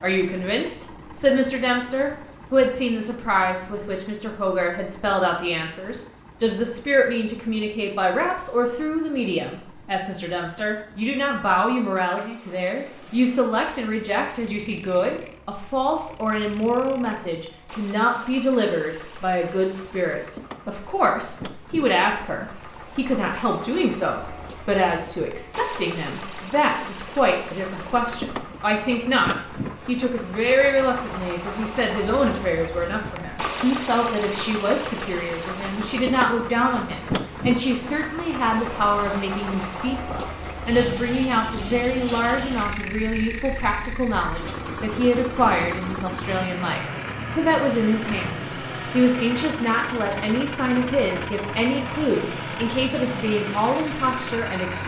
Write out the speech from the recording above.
"Are you convinced?" said Mr. Dempster, who had seen the surprise with which Mr. Hogarth had spelled out the answers. "Does the spirit mean to communicate by raps or through the medium?" asked Mr. Dempster. "You do not bow your morality to theirs. You select and reject as you see good. A false or an immoral message cannot be delivered by a good spirit." Of course, he would ask her. He could not help doing so. But as to accepting him, that is quite a different question. "I think not." He took it very reluctantly, for he said his own affairs were enough for him. He felt that if she was superior to him, she did not look down on him, and she certainly had the power of making him speak well, and of bringing out the very large amount of really useful practical knowledge that he had acquired in his Australian life. So that was in his hands. He was anxious not to let any sign of his give any clue in case of its being all imposture and